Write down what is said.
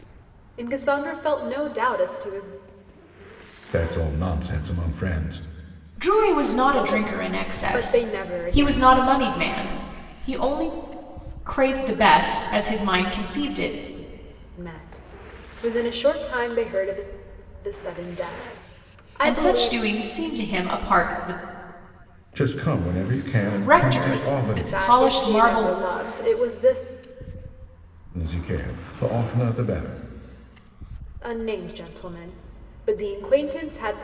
And Cassandra felt no doubt as to his... That's all nonsense among friends. Drury was not a drinker in excess. But they never... He was not a moneyed man. He only craved the best as his mind conceived it. Met. Within a short time they heard of the sudden death. And such doings seemed to him a part of the... Just come whenever you can. Rector's, its polished marble... It was this... As you can. The oftener the better. Unnamed gentleman. But the acquaintance had